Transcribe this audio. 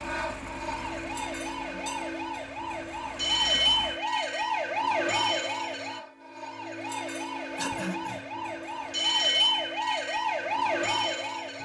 (no speech)